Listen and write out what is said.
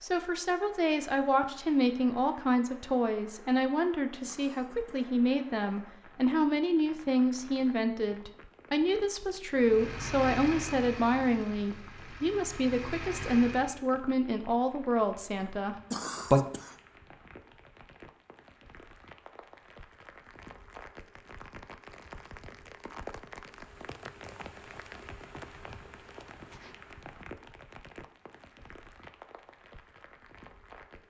So for several days I watched him making all kinds of toys, and I wondered to see how quickly he made them, and how many new things he invented. I knew this was true, so I only said admiringly, "You must be the quickest and the best workman in all the world, Santa." But...